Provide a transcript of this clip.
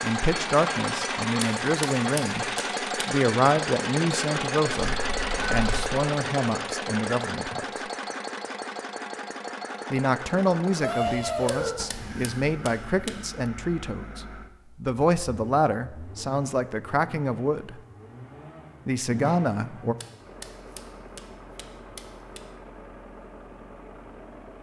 In pitch darkness and in a drizzling rain, we arrived at New Santa Rosa and swung our hammocks in the government house. The nocturnal music of these forests is made by crickets and tree toads. The voice of the latter sounds like the cracking of wood. The cigana, or